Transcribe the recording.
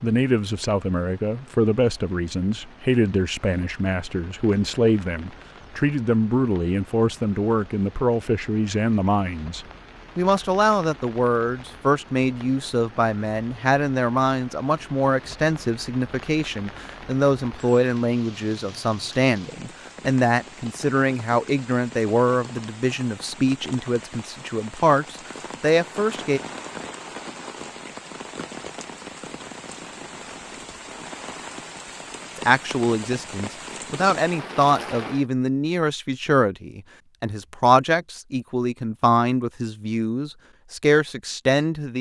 The natives of South America, for the best of reasons, hated their Spanish masters who enslaved them, treated them brutally, and forced them to work in the pearl fisheries and the mines. We must allow that the words, first made use of by men, had in their minds a much more extensive signification than those employed in languages of some standing, and that, considering how ignorant they were of the division of speech into its constituent parts, they at first gave actual existence without any thought of even the nearest futurity, and his projects, equally confined with his views, scarce extend to the